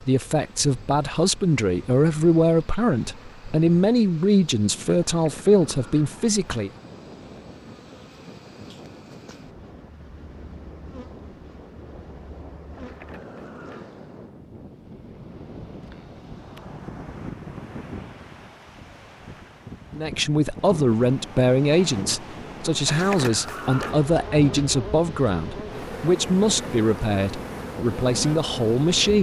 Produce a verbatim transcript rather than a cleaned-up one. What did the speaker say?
The effects of bad husbandry are everywhere apparent, and in many regions fertile fields have been physically in connection with other rent-bearing agents, such as houses and other agents above ground, which must be repaired, replacing the whole machine.